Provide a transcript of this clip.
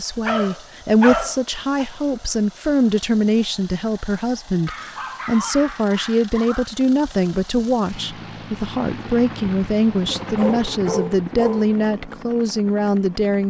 this way, and with such high hopes and firm determination to help her husband, and so far she had been able to do nothing but to watch, with a heart breaking with anguish, the meshes of the deadly net closing round the daring